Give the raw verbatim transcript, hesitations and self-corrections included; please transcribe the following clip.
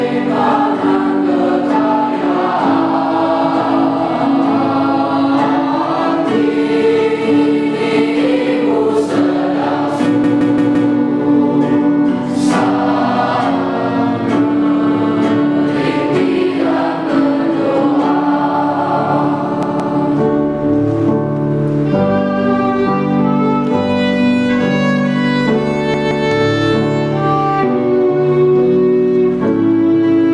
(no speech)